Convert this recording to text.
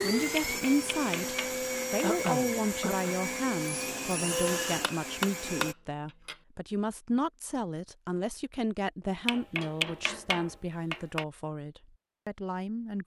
When you get inside, they will all want to buy your ham, for they don't get much meat to eat there. But you must not sell it unless you can get the hand mill which stands behind the door for it. Add lime and